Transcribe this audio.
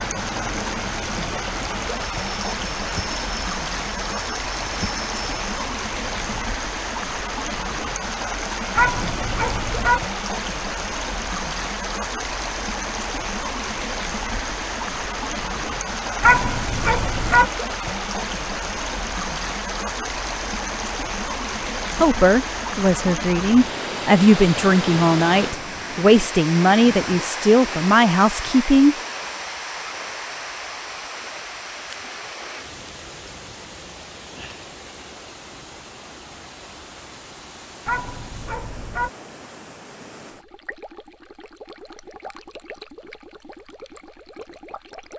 Hoper, was her greeting. Have you been drinking all night? Wasting money that you steal from my housekeeping?